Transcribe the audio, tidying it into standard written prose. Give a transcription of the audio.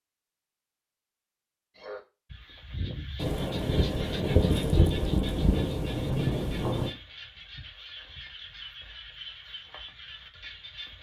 (no speech)